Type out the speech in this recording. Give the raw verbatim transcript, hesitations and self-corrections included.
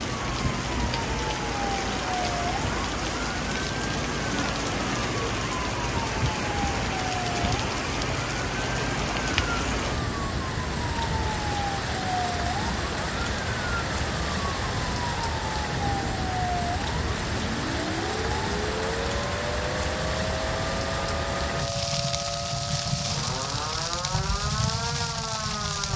(no speech)